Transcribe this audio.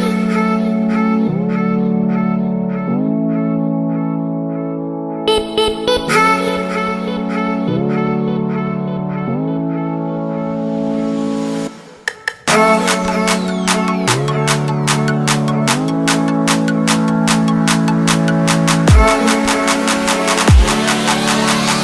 (no speech)